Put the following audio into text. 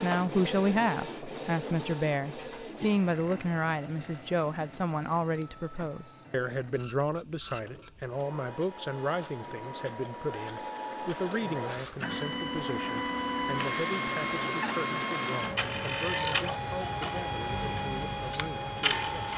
"Now, who shall we have?" asked Mr. Bear, seeing by the look in her eye that Mrs. Joe had someone all ready to propose. There had been drawn up beside it, and all my books and writing things had been put in, with a reading lamp in a central position, and the heavy tapestry curtains were drawn, converting this part of the gallery into a room to itself.